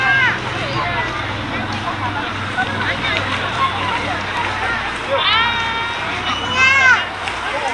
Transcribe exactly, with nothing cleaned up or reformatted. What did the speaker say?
(no speech)